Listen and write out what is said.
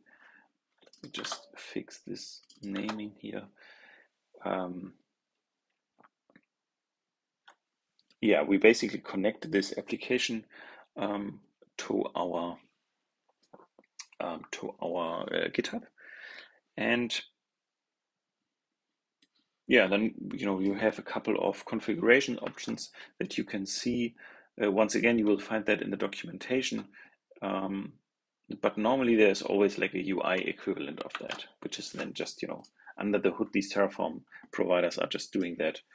just fix this naming here. Yeah, we basically connected this application to our GitHub, and yeah, then you have a couple of configuration options that you can see. Once again, you will find that in the documentation, but normally there's always like a UI equivalent of that, which is then just under the hood. These Terraform providers are just doing that